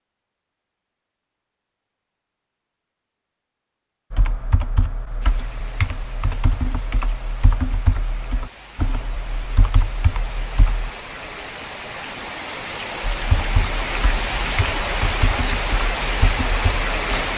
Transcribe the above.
(no speech)